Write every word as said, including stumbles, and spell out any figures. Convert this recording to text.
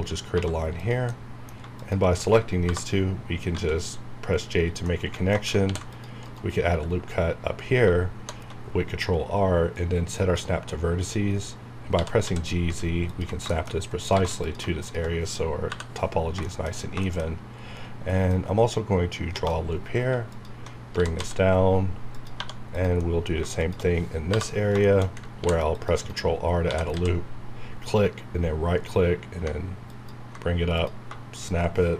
We'll just create a line here, and by selecting these two, we can just press J to make a connection. We can add a loop cut up here with Control R and then set our snap to vertices. And by pressing G Z, we can snap this precisely to this area so our topology is nice and even. And I'm also going to draw a loop here, bring this down, and we'll do the same thing in this area where I'll press Control R to add a loop, click, and then right click, and then bring it up, snap it,